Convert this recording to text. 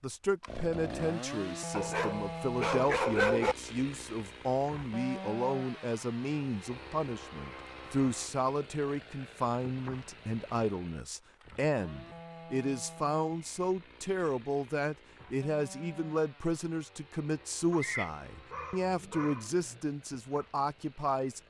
The strict penitentiary system of Philadelphia makes use of ennui alone as a means of punishment through solitary confinement and idleness, and it is found so terrible that it has even led prisoners to commit suicide. After existence is what occupies